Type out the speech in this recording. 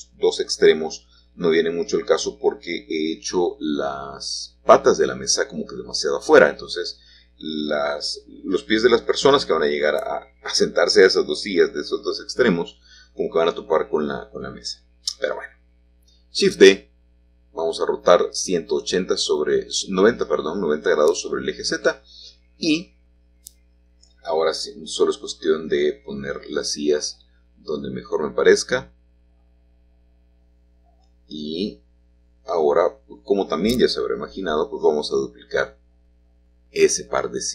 dos extremos no viene mucho el caso porque he hecho las patas de la mesa como que demasiado afuera. Entonces los pies de las personas que van a llegar a sentarse a esas dos sillas de esos dos extremos como que van a topar con la mesa. Pero bueno, Shift D, vamos a rotar 90 grados sobre el eje Z, y ahora sí, solo es cuestión de poner las sillas donde mejor me parezca. Y ahora, como también ya se habrá imaginado, pues vamos a duplicar ese par de sillas.